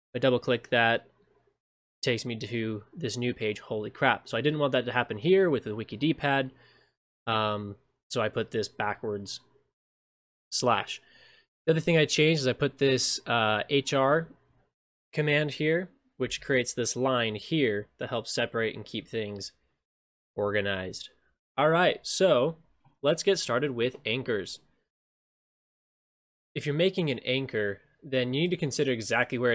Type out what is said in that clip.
If I double click that, it takes me to this new page. Holy crap. So I didn't want that to happen here with the wiki D-pad. So I put this backwards /. The other thing I changed is I put this HR command here, which creates this line here that helps separate and keep things organized. All right, so let's get started with anchors. If you're making an anchor, then you need to consider exactly where